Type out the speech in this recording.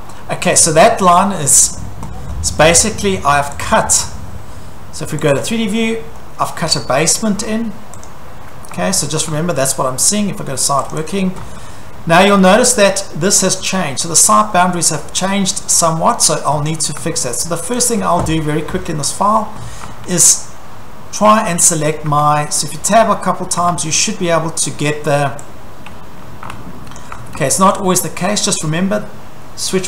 Okay, so that line is basically I've cut. So if we go to 3D view, I've cut a basement in. Okay, so just remember that's what I'm seeing. If I go to site working, now you'll notice that this has changed. So the site boundaries have changed somewhat, so I'll need to fix that. So the first thing I'll do very quickly in this file is try and select my, so if you tab a couple times you should be able to get the, okay, it's not always the case, just remember switch